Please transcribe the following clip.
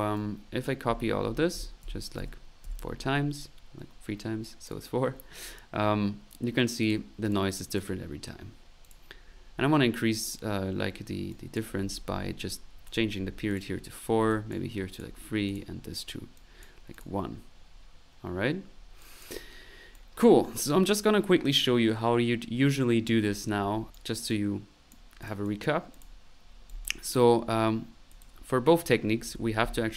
if I copy all of this, just like 4 times, like 3 times, so it's 4, you can see the noise is different every time. And I want to increase like the difference by just changing the period here to 4, maybe here to like 3, and this to like 1. All right. Cool. So I'm just gonna quickly show you how you'd usually do this now, just so you have a recap. So for both techniques, we have to actually